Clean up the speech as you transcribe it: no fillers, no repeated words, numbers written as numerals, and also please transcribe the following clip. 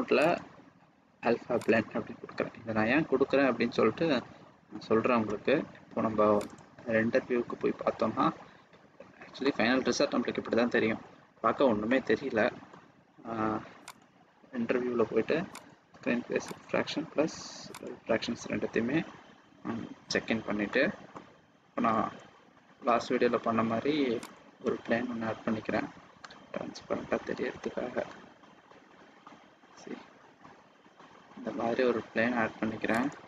Alpha plane அப்படின்னு கொடுக்குறேன். இதை நான் ஏன் கொடுக்குறேன் அப்படின்னு சொல்லிட்டு நான் சொல்கிறேன் உங்களுக்கு. இப்போ நம்ம ரெண்டர் வியூவுக்கு போய் பார்த்தோம்னா ஆக்சுவலி ஃபைனல் ரிசல்ட் நம்மளுக்கு இப்படி தான் தெரியும். பார்க்க ஒன்றுமே தெரியல. ரெண்டர் வியூவில் போய்ட்டு screen space fraction plus fractions ரெண்டுத்தையுமே செக்இன் பண்ணிவிட்டு இப்போ நான் லாஸ்ட் வீடியோவில் பண்ண மாதிரி ஒரு பிளேன் ஒன்று ஆட் பண்ணிக்கிறேன் ட்ரான்ஸ்பரண்ட்டாக தெரியறதுக்காக. சரி, இந்த மாதிரி ஒரு பிளேன் ஆட் பண்ணிக்கிறேன்.